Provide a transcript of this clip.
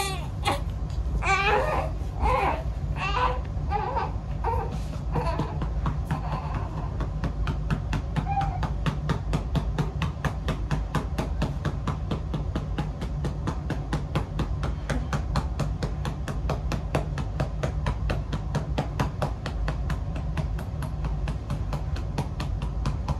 (no speech)